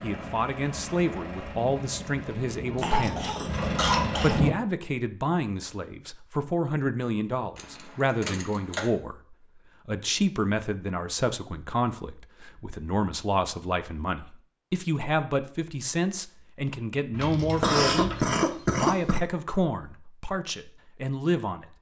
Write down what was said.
He had fought against slavery with all the strength of his able pen. But he advocated buying the slaves for $400 million, rather than going to war, a cheaper method than our subsequent conflict, with enormous loss of life and money. If you have but 50 cents and can get no more for a week, buy a peck of corn, parch it, and live on it,